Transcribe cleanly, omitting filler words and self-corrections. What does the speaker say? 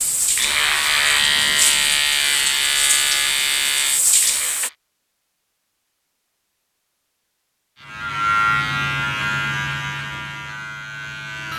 (no speech)